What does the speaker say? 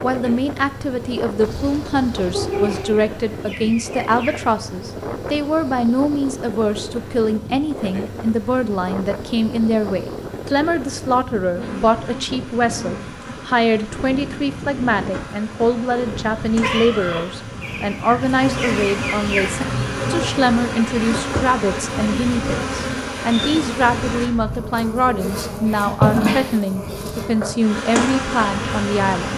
While the main activity of the plume hunters was directed against the albatrosses, they were by no means averse to killing anything in the bird line that came in their way. Clemmer the Slaughterer bought a cheap vessel, hired 23 phlegmatic and cold-blooded Japanese laborers, and organized a raid on Laysan. Mr. Schlemmer introduced rabbits and guinea pigs, and these rapidly multiplying rodents now are threatening to consume every plant on the island.